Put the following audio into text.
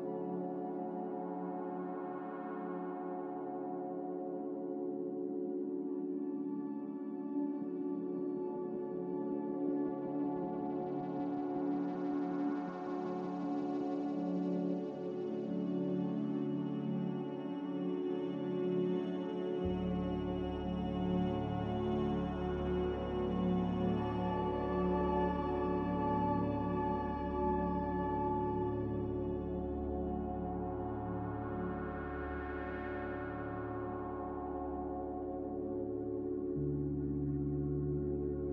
(no speech)